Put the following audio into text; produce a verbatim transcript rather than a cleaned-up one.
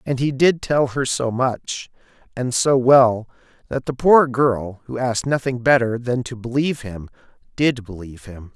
And he did tell her so much, and so well, that the poor girl, who asked nothing better than to believe him, did believe him.